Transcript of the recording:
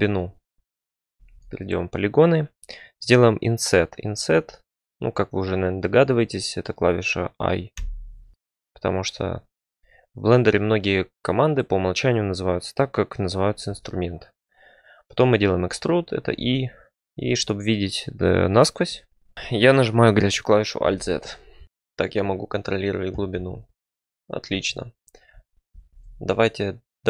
спину. Перейдем в полигоны. Сделаем Inset. Inset, ну, как вы уже, наверное, догадываетесь, это клавиша I. Потому что в блендере многие команды по умолчанию называются так, как называются инструменты. Потом мы делаем Extrude, это I. И чтобы видеть насквозь, я нажимаю горячую клавишу Alt-Z. Так я могу контролировать глубину. Отлично. Давайте